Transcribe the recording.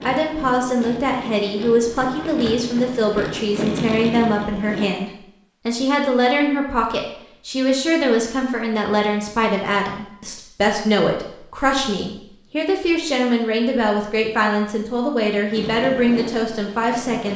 I then paused and looked at Hetty, who was plucking the leaves from the filbert trees and tearing them up in her hand. And she had the letter in her pocket. She was sure there was comfort in that letter in spite of Adam. Best know it. Crush me." Here the fierce gentleman rang the bell with great violence and told the waiter he'd better bring the toast in 5 seconds.